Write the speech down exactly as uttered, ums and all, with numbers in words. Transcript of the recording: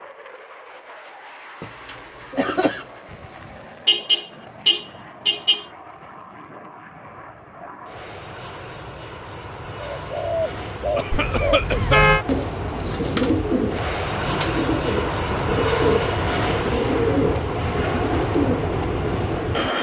(no speech)